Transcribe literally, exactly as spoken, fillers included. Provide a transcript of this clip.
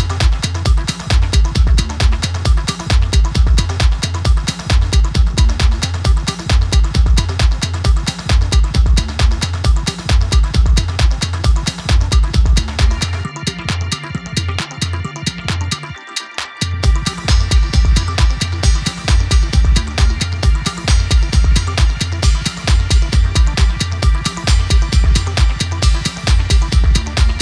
(no speech)